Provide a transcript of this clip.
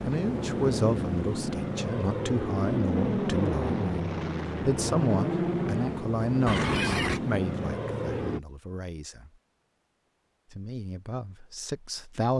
An inch was of a middle stature, not too high nor too low. It had somewhat an aquiline nose, made like the handle of a razor. To me, above 6,000